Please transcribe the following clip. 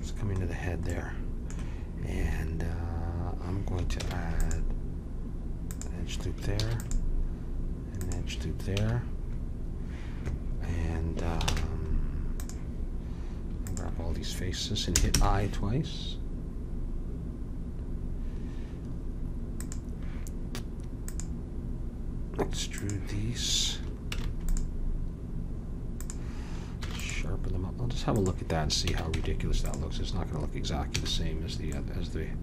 Just coming to the head there. And I'm going to add an edge loop there, and an edge loop there, and grab all these faces and hit I twice. Extrude these. Sharpen them up. I'll just have a look at that and see how ridiculous that looks. It's not going to look exactly the same as the